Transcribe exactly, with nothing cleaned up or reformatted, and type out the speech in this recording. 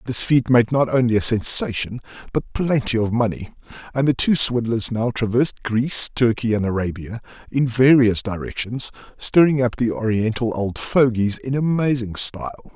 This feat made not only a sensation, but plenty of money, and the two swindlers now traversed Greece, Turkey and Arabia in various directions, stirring up the Oriental old fogies in amazing style.